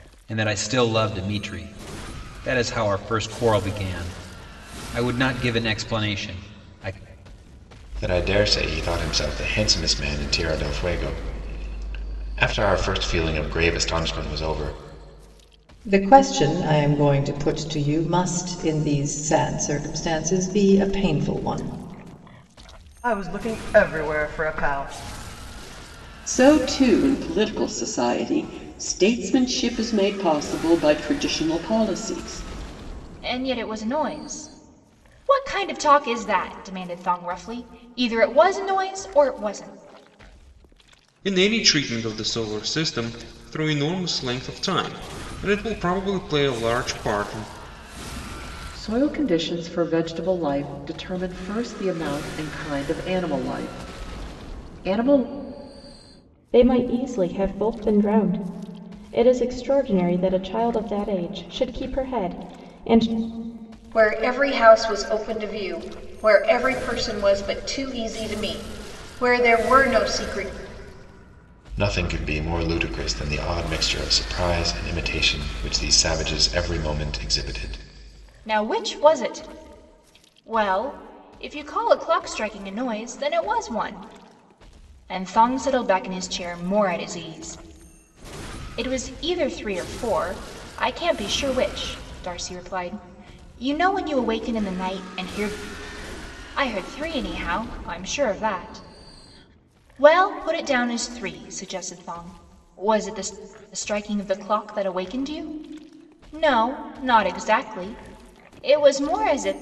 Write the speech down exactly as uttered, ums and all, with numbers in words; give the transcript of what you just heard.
and that I still loved Dimitri. That is how our first quarrel began. I would not give an explanation. I... That I dare say he thought himself the handsomest man in Tierra del Fuego. After our first feeling of grave astonishment was over, the question I am going to put to you must, in these sad circumstances, be a painful one. I was looking everywhere for a pal. So too in political society, statesmanship is made possible by traditional policies. And yet it was a noise. What kind of talk is that? Demanded Thong roughly. Either it was a noise, or it wasn't. In any treatment of the solar system, through enormous length of time, and it will probably play a large part in... Soil conditions for vegetable life determine first the amount and kind of animal life. Animal... They might easily have both been drowned. It is extraordinary that a child of that age should keep her head, and... Where every house was open to view, where every person was but too easy to meet, where there were no secret... Nothing could be more ludicrous than the odd mixture of surprise and imitation which these savages every moment exhibited. Now which was it? Well, if you call a clock striking a noise, then it was one. And Thong settled back in his chair more at his ease. It was either three or four. I can't be sure which, Darcy replied. You know when you awaken in the night and hear... I heard three anyhow, I'm sure of that. Well, put it down as three, suggested Thong. Was it the, the striking of the clock that awakened you? No, not exactly. It was more as if